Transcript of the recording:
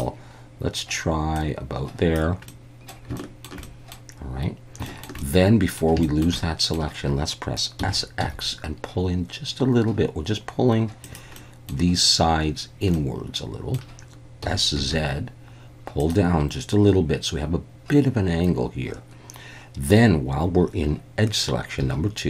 Let's try about there. All right. Then before we lose that selection, let's press SX and pull in just a little bit. We're just pulling these sides inwards a little. SZ, pull down just a little bit so we have a bit of an angle here. Then while we're in edge selection number 2,